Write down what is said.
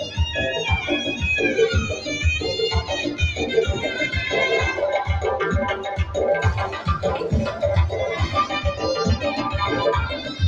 (no speech)